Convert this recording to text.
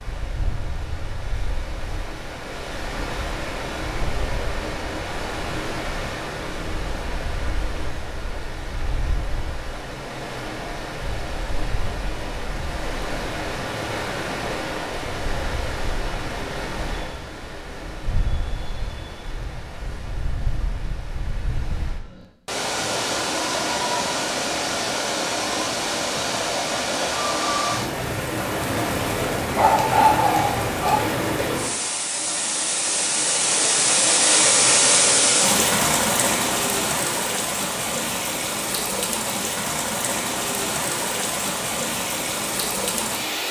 (no speech)